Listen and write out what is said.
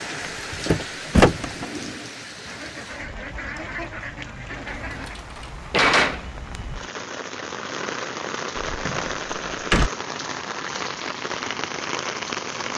(no speech)